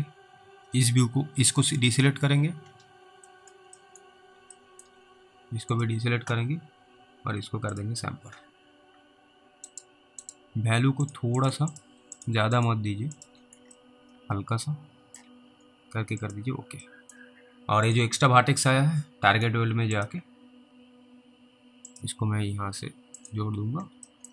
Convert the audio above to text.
इस व्यू को इसको डीसेलेक्ट करेंगे, इसको भी डीसेलेक्ट करेंगे और इसको कर देंगे सैंपल। वैल्यू को थोड़ा सा ज़्यादा मत दीजिए, हल्का सा करके कर दीजिए ओके। और ये जो एक्स्ट्रा वर्टेक्स आया है टारगेट वेल में जाके इसको मैं यहाँ से जोड़ दूंगा